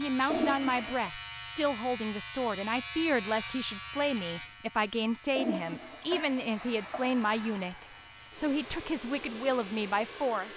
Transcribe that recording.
He mounted on my breast, still holding the sword, and I feared lest he should slay me if I gainsayed him, even as he had slain my eunuch. So he took his wicked will of me by force.